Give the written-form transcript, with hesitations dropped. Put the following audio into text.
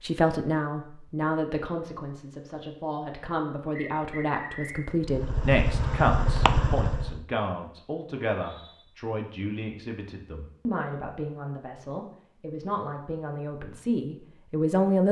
She felt it now that the consequences of such a fall had come before the outward act was completed. Next, cuts, points, and guards, all together. Troy duly exhibited them. Mind about being on the vessel. It was not like being on the open sea. It was only a little